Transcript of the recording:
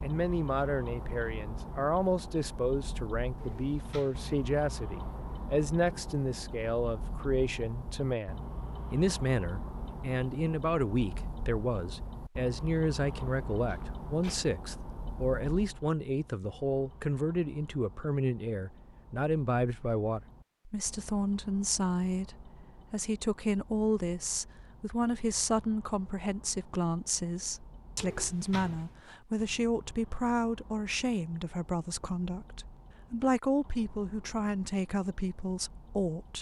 and many modern apiarians are almost disposed to rank the bee for sagacity as next in the scale of creation to man. In this manner, and in about a week, there was, as near as I can recollect, 1/6, or at least 1/8 of the whole converted into a permanent air, not imbibed by water. Mr. Thornton sighed as he took in all this with one of his sudden comprehensive glances. Lixon's manner, whether she ought to be proud or ashamed of her brother's conduct, and like all people who try and take other people's ought